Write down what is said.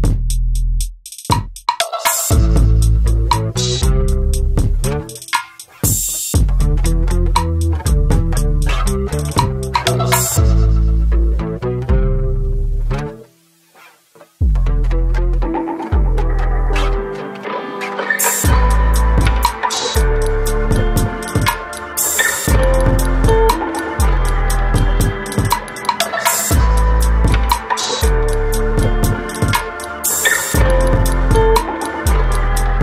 (no speech)